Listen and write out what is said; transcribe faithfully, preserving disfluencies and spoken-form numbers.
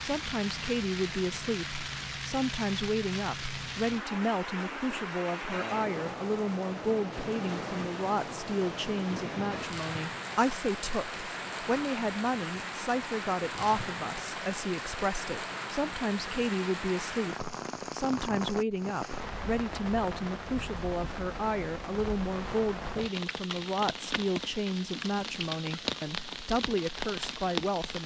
Sometimes Katie would be asleep, sometimes waiting up, ready to melt in the crucible of her ire a little more gold plating from the wrought steel chains of matrimony. I say took. When they had money, Cypher got it off of us, as he expressed it. Sometimes Katie would be asleep, sometimes waiting up, ready to melt in the crucible of her ire a little more gold plating from the wrought steel chains of matrimony, and doubly accursed by wealth and